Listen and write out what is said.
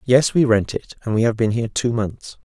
Yes, we rent it, and we have been here 2 months.